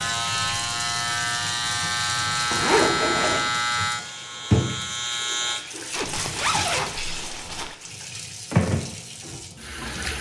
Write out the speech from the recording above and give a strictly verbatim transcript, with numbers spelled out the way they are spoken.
(no speech)